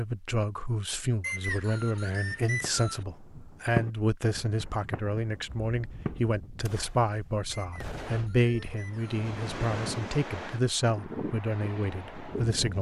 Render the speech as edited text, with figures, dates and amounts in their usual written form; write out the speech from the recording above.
of a drug whose fumes would render a man insensible. And with this in his pocket early next morning, he went to the spy Barsad and bade him redeem his promise and take him to the cell where Darnay waited for the signal.